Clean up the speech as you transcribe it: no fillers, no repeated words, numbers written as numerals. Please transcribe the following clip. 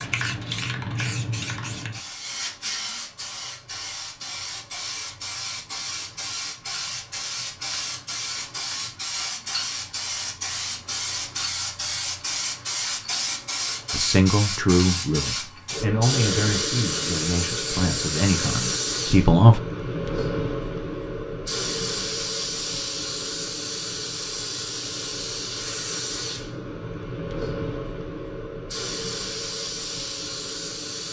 Single true river, and only a very few lianeous plants of any kind. People often